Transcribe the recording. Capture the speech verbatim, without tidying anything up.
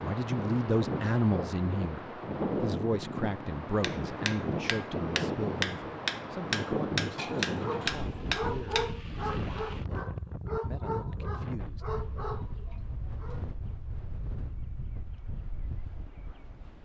Why did you lead those animals in here?" His voice cracked and broke as anger choked him and spilled over. Something caught in his throat and made a cough that cleared up in his throat. Meta looked confused.